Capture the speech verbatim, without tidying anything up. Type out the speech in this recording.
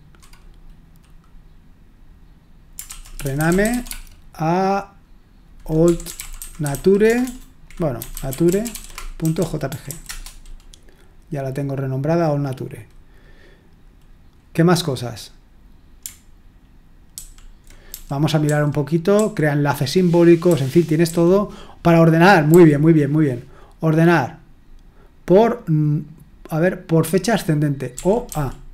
Rename a old nature, bueno, nature.jpg. Ya la tengo renombrada a old nature. ¿Qué más cosas? Vamos a mirar un poquito, crea enlaces simbólicos, en fin, tienes todo para ordenar. Muy bien, muy bien, muy bien. Ordenar por, a ver, por fecha ascendente o A.